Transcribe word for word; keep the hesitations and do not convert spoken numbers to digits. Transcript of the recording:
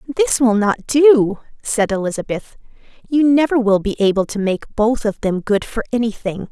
"This will not do," said Elizabeth. "You never will be able to make both of them good for anything.